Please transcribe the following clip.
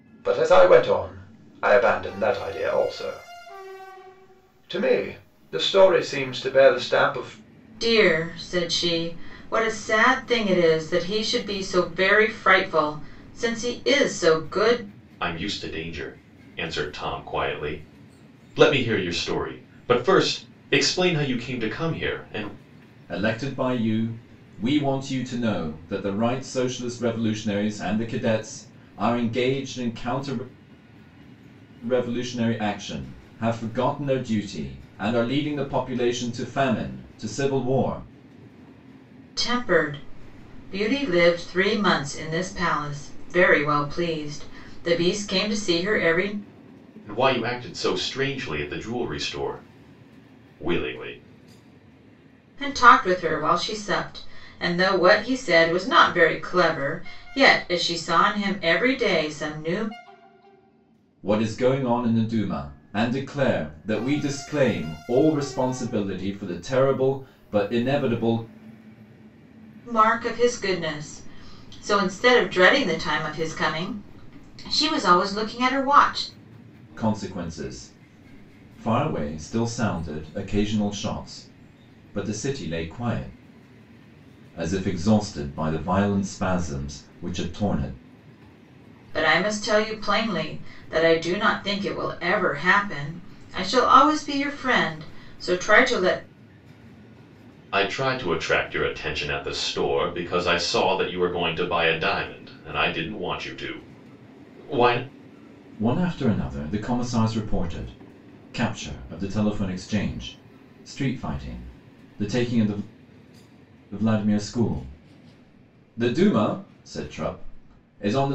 But as I went on, I abandoned that idea also. To me, the story seems to bear the stamp of... "Dear," said she, "what a sad thing it is that he should be so very frightful, since he is so good." "I'm used to danger," answered Tom quietly. "Let me hear your story, but first, explain how you came to come here, and..." "Elected by you, we want you to know that the Right Socialist Revolutionaries and the cadets are engaged in counter-revolutionary action, have forgotten their duty, and are leading the population to famine, to civil war." Tempered. Beauty lived 3 months in this palace, very well pleased. The Beast came to see her every... "And why you acted so strangely at the jewelry store?" "Willingly." "And talked with her while she supped, and though what he said was not very clever, yet as she saw in him every day some new..." "What is going on in the Duma, and declare that we disclaim all responsibility for the terrible but inevitable mark of his goodness." So instead of dreading the time of his coming, she was always looking at her watch. Consequences. Far away still sounded occasional shots, but the city lay quiet, as if exhausted by the violent spasms which had torn it. "But I must tell you plainly that I do not think it will ever happen. I shall always be your friend, so try to let..." "I tried to attract your attention at the store because I saw that you were going to buy a diamond, and I didn't want you to. Why..." One after another, the commissars reported capture of the telephone exchange, street fighting, the taking of the Vladimir School. "The Duma," said Trupp, "is on the